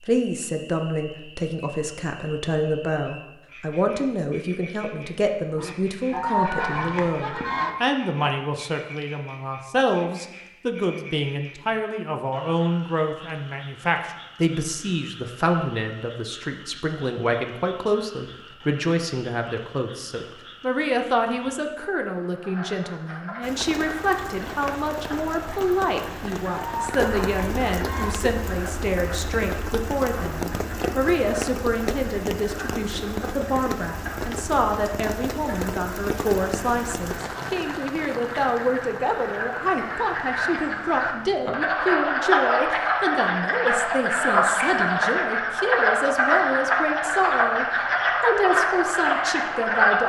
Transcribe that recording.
"Please," said Dummling, taking off his cap and returning the bow, "I want to know if you can help me to get the most beautiful carpet in the world." "And the money will circulate among ourselves, the goods being entirely of our own growth and manufacture." They besieged the fountain end of the street sprinkling wagon quite closely, rejoicing to have their clothes soaked. Maria thought he was a colonel-looking gentleman, and she reflected how much more polite he was than the young men who simply stared straight before them. Maria superintended the distribution of the barm rack, and saw that every woman got her 4 slices. "Came to hear that thou wert a governor. I thought I should have dropped dead with pure joy. And thou knowest they say sudden joy kills as well as great sorrow. And as for some chick of thy